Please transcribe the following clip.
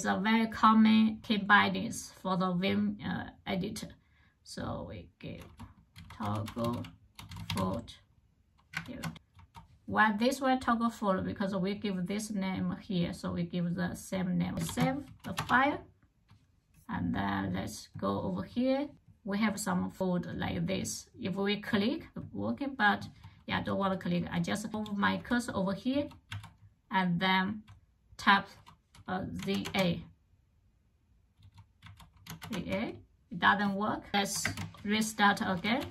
a very common key bindings for the Vim editor. So we give toggle foot here. Why this way toggle foot? Because we give this name here, so we give the same name. Save the file, and then let's go over here. We have some folder like this. If we click, working, but yeah, I don't want to click. I just move my cursor over here, and then tap ZA. It doesn't work. Let's restart again.